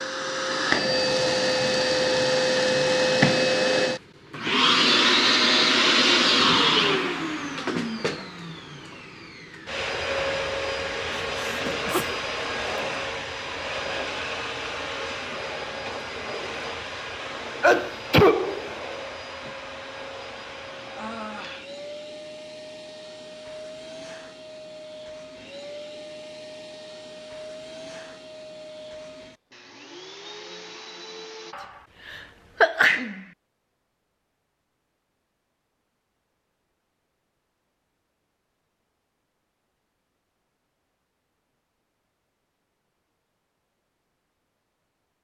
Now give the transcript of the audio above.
(no speech)